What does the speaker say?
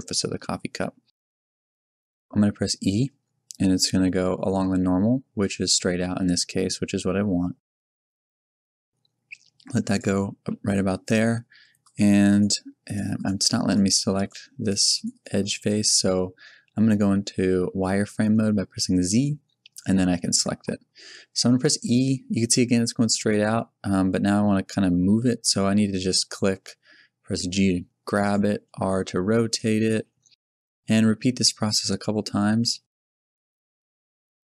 surface of the coffee cup. I'm going to press E, and it's going to go along the normal, which is straight out in this case, which is what I want. Let that go right about there, and it's not letting me select this edge face, so I'm going to go into wireframe mode by pressing Z, and then I can select it. So I'm going to press E. You can see again it's going straight out, but now I want to kind of move it, so I need to just press G to grab it, R to rotate it, and repeat this process a couple times.